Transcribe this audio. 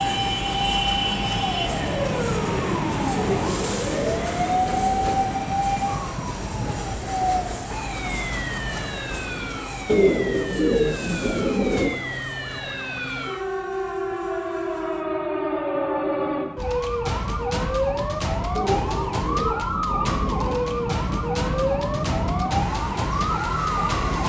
(no speech)